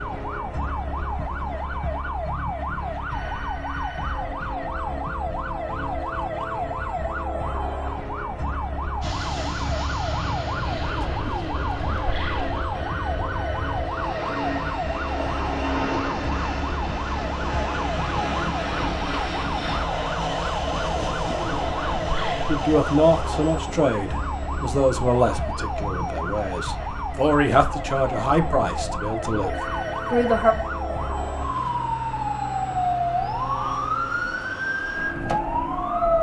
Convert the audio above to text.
Who hath not so much trade as those who are less particular of their wares, for he hath to charge a high price to be able to live. Through the